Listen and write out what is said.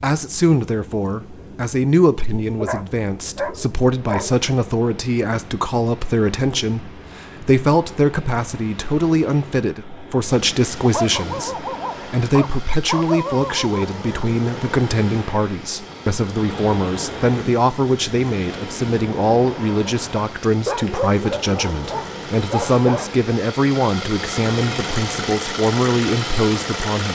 As soon, therefore, as a new opinion was advanced, supported by such an authority as to call up their attention, they felt their capacity totally unfitted for such disquisitions, and they perpetually fluctuated between the contending parties of the Reformers than the offer which they made of submitting all religious doctrines to private judgment, and the summons given every one to examine the principles formerly imposed upon him